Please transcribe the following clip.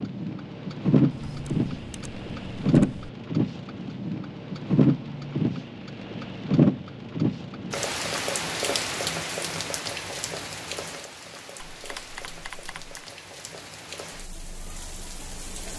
(no speech)